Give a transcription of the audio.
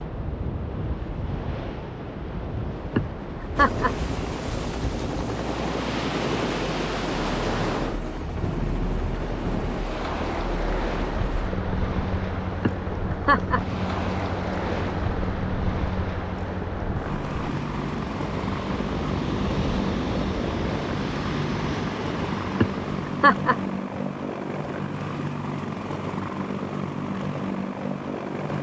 (no speech)